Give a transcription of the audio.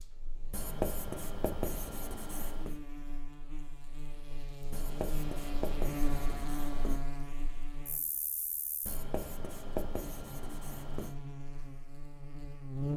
(no speech)